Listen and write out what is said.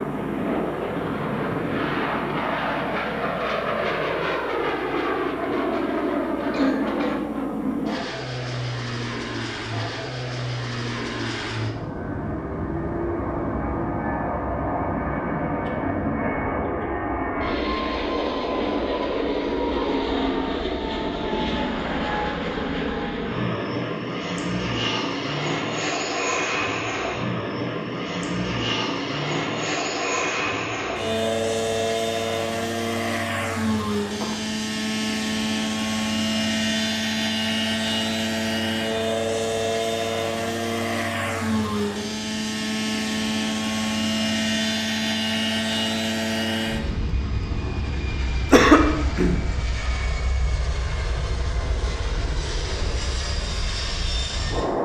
(no speech)